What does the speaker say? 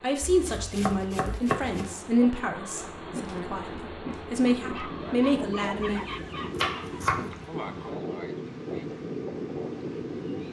I have seen such things, my lord, in France and in Paris, said he quietly, as may make a lad man.